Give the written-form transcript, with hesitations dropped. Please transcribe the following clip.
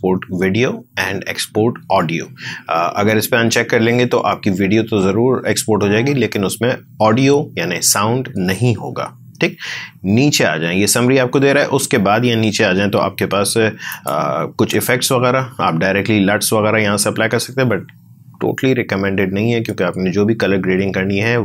Export video and export audio. अगर इस पर अनचेक कर लेंगे तो आपकी वीडियो तो ज़रूर एक्सपोर्ट हो जाएगी, लेकिन उसमें ऑडियो यानी साउंड नहीं होगा। ठीक, नीचे आ जाएं, ये समरी आपको दे रहा है, उसके बाद ये नीचे आ जाएं तो आपके पास कुछ इफेक्ट्स वगैरह आप डायरेक्टली लट्स वगैरह यहाँ से अप्लाई कर सकते हैं, बट टोटली रिकमेंडेड नहीं है, क्योंकि आपने जो भी कलर ग्रेडिंग करनी है